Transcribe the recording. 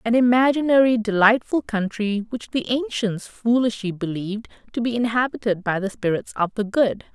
an imaginary, delightful country which the ancients foolishly believed to be inhabited by the spirits of the good.